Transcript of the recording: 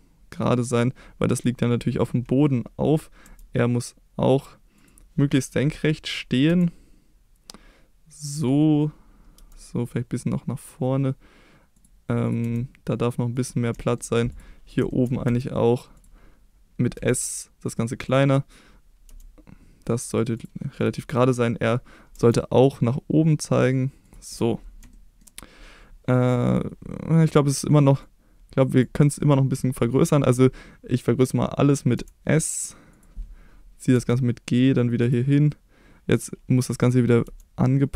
gerade sein, weil das liegt ja natürlich auf dem Boden auf. Er muss auch möglichst senkrecht stehen. So vielleicht ein bisschen noch nach vorne. Da darf noch ein bisschen mehr Platz sein. Hier oben eigentlich auch mit S das Ganze kleiner. Das sollte relativ gerade sein. Er sollte auch nach oben zeigen. So. Ich glaube, wir können es immer noch ein bisschen vergrößern. Also ich vergrößere mal alles mit S. Ziehe das Ganze mit G dann wieder hier hin. Jetzt muss das Ganze wieder angepasst